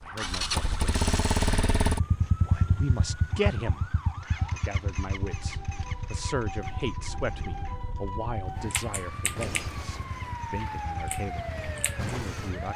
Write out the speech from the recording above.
I heard myself think, "What? We must get him." I gathered my wits. A surge of hate swept me, a wild desire for vengeance. Bacon on our table. I wonder if we would